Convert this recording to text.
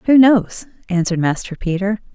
"Who knows?" answered Master Peter.